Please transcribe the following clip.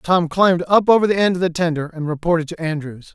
Tom climbed up over the end of the tender and reported to Andrews.